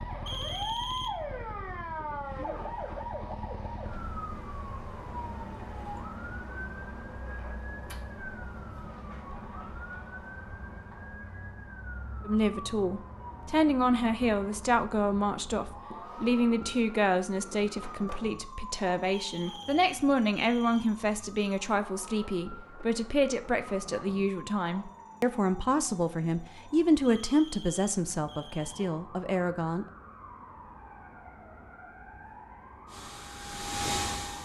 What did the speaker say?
Live at all. Turning on her heel, the stout girl marched off, leaving the two girls in a state of complete perturbation. The next morning, everyone confessed to being a trifle sleepy, but appeared at breakfast at the usual time. Therefore impossible for him even to attempt to possess himself of Castile, of Aragon,